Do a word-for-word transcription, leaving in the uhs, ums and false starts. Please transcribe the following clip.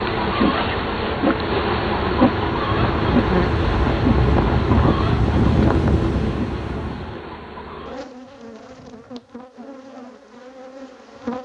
(no speech)